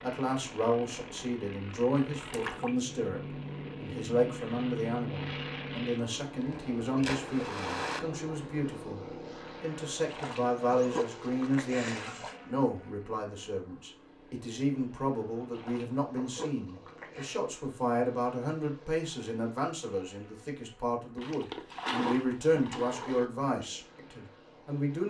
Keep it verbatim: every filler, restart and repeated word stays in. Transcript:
At last Raoul succeeded in drawing his foot from the stirrup and his leg from under the animal, and in a second he was on his feet again. The country was beautiful, intersected by valleys as green as the emerald. No, replied the servants, it is even probable that we have not been seen. The shots were fired about a hundred paces in advance of us in the thickest part of the wood, and we returned to ask your advice. And we do